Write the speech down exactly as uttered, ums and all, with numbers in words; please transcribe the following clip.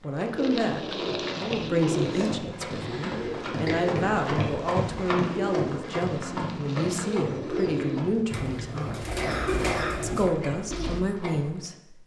When I come back, I will bring some ancients with me, and I vow you will all turn yellow with jealousy when you see how pretty the new trees are. It's gold dust on my wings,